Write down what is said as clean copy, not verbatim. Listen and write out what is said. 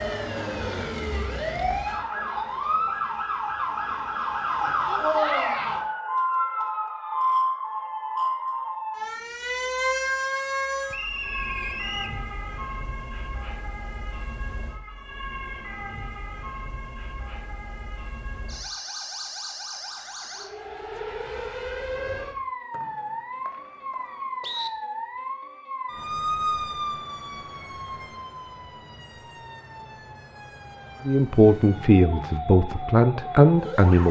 The important fields of both the plant and animal